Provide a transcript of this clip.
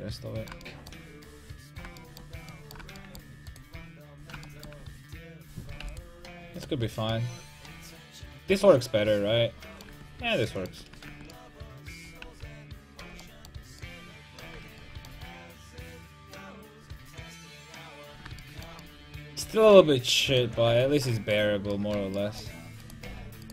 Rest of it. This could be fine. This works better, right? Yeah, this works. Still a little bit shit, but at least it's bearable, more or less.